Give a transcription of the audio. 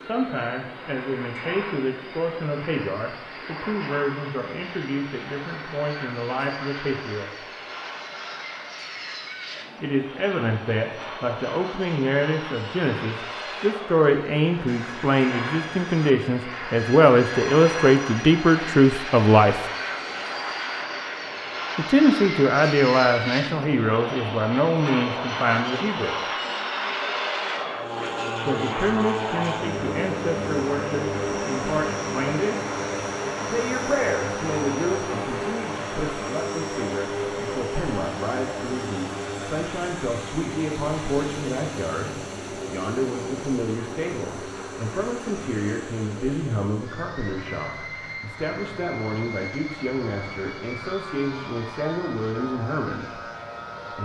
Sometimes, as in the case of the expulsion of Hagar, the two virgins are introduced at different points in the life of the patriarch. It is evident that, like the opening narrative of Genesis, this story aimed to explain existing conditions as well as to illustrate the deeper truths of life. The tendency to idealize national heroes is by no means confined to the Hebrews. But the primitive tendency to ancestor worship in part explained it. Say your prayers. May the Jews continue to push the luckless finger until Penrod rides to his knees. Sunshine fell sweetly upon porch and backyard. Yonder was the familiar stable, and from its interior came the busy hum of the carpenter's shop, established that morning by Duke's young master and associated with Samuel Williams and Herman.